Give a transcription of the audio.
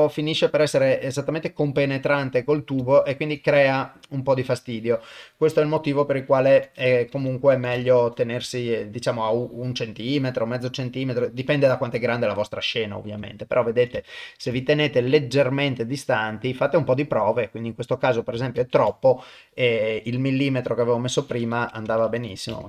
finisce per essere esattamente compenetrante col tubo e quindi crea un po' di fastidio. Questo è il motivo per il quale comunque è meglio tenersi, diciamo, a 1 centimetro, mezzo centimetro, dipende da quanto è grande la vostra scena ovviamente, però vedete, se vi tenete leggermente distanti fate un po' di prove, quindi in questo caso per esempio è troppo e il millimetro che avevo messo prima andava benissimo,